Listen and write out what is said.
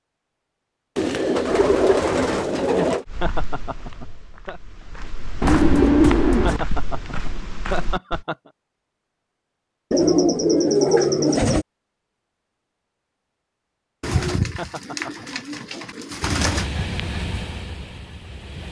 (no speech)